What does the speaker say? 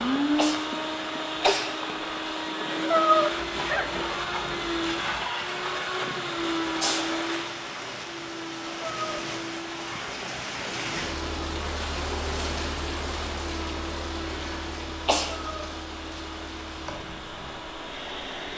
(no speech)